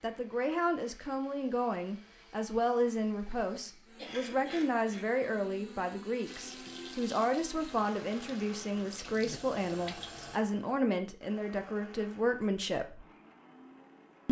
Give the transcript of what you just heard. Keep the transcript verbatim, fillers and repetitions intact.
That the greyhound is comely in going, as well as in repose, was recognized very early by the Greeks, whose artists were fond of introducing this graceful animal as an ornament in their decorative workmanship.